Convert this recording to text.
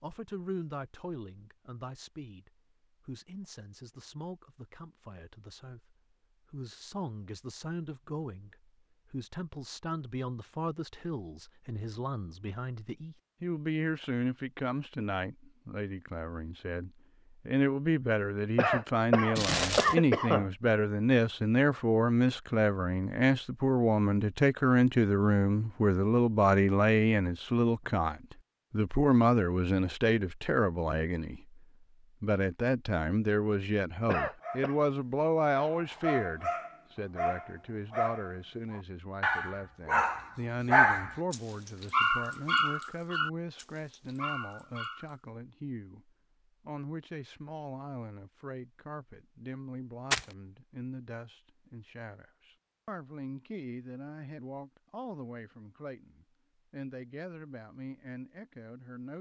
offer to ruin thy toiling and thy speed, whose incense is the smoke of the campfire to the south, whose song is the sound of going, whose temples stand beyond the farthest hills in his lands behind the east. He will be here soon if he comes tonight, Lady Clavering said, and it will be better that he should find me alone. Anything was better than this, and therefore Miss Clavering asked the poor woman to take her into the room where the little body lay in its little cot. The poor mother was in a state of terrible agony, but at that time there was yet hope. "It was a blow I always feared," said the rector to his daughter as soon as his wife had left them. The uneven floorboards of this apartment were covered with scratched enamel of chocolate hue, on which a small island of frayed carpet dimly blossomed in the dust and shadows. Marveling key that I had walked all the way from Clayton, and they gathered about me and echoed her note